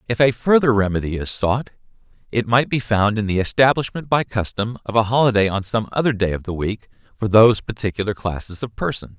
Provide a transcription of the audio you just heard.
If a further remedy is sought, it might be found in the establishment by custom of a holiday on some other day of the week for those particular classes of person.